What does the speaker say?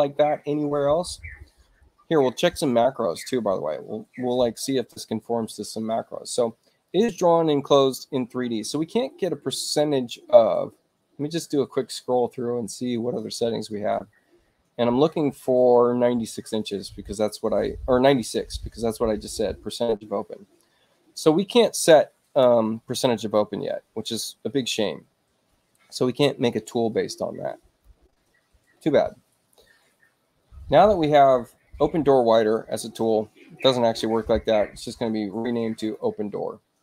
like that anywhere else. Here, we'll check some macros too, by the way. We'll like see if this conforms to some macros. So it is drawn and closed in 3D. So we can't get a percentage of, let me just do a quick scroll through and see what other settings we have. And I'm looking for 96 inches because that's what or 96, because that's what I just said, percentage of open. So we can't set percentage of open yet, which is a big shame. So we can't make a tool based on that. Too bad. Now that we have Open Door Wider as a tool, it doesn't actually work like that. It's just going to be renamed to Open Door.